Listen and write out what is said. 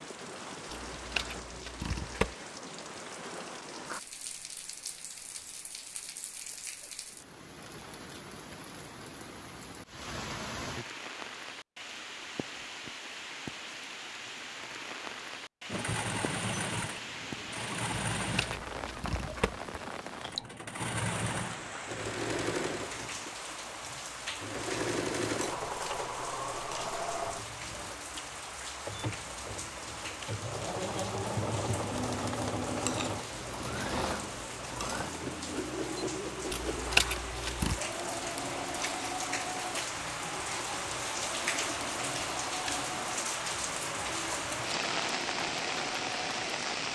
(no speech)